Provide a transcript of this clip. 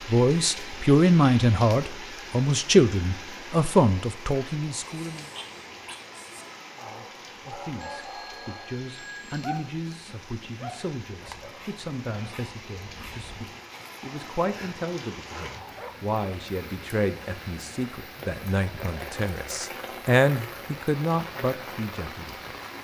Boys, pure in mind and heart, almost children, are fond of talking in school of things, pictures and images of which even soldiers should sometimes hesitate to speak. It was quite intelligible to her why she had betrayed Ethne's secret that night on the terrace, and he could not but be gentle with her.